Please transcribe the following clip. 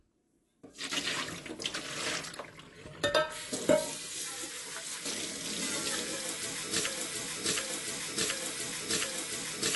(no speech)